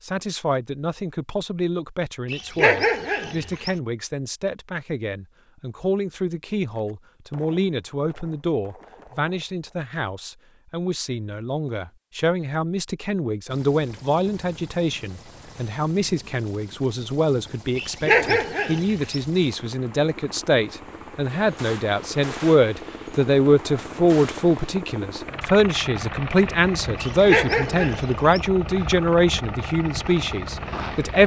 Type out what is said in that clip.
Satisfied that nothing could possibly look better in its way, Mr. Kenwigs then stepped back again, and calling through the keyhole to Morlina to open the door, vanished into the house and was seen no longer, showing how Mr. Kenwigs underwent violent agitation, and how Mrs. Kenwigs was as well as could be expected. He knew that his niece was in a delicate state, and had no doubt sent word that they were to forward full particulars. Furnishes a complete answer to those who contend for the gradual degeneration of the human species, that